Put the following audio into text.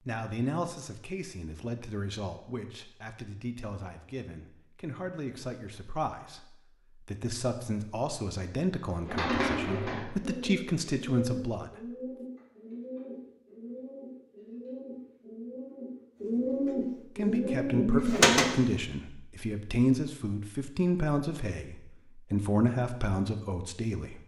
Now, the analysis of casein has led to the result which, after the details I have given, can hardly excite your surprise, that this substance also is identical in composition with the chief constituents of blood. It can be kept in perfectly good condition if he obtains as food 15 pounds of hay and 4.5 pounds of oats daily.